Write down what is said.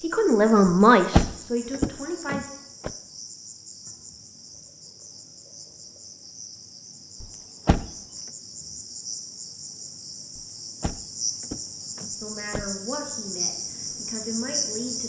He couldn't live on mice, so he took 25... no matter what he met, because it might lead to